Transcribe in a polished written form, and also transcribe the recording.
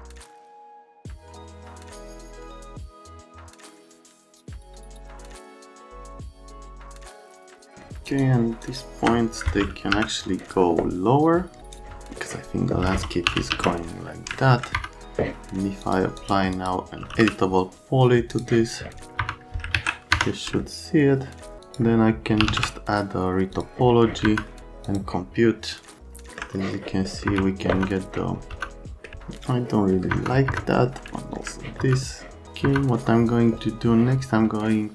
Okay, and at this point they can actually go lower, because I think the landscape is going like that. And if I apply now an editable poly to this, you should see it. Then I can just add a retopology and compute. As you can see, we can get the... I don't really like that, but also this. Okay, what I'm going to do next, I'm going